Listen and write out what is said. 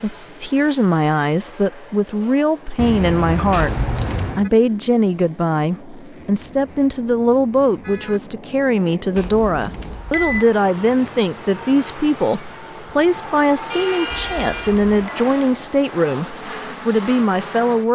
With tears in my eyes, but with real pain in my heart, I bade Jenny goodbye and stepped into the little boat which was to carry me to the Dora. Little did I then think that these people, placed by a seeming chance in an adjoining stateroom, were to be my fellow